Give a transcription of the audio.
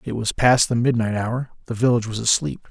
It was past the midnight hour. The village was asleep.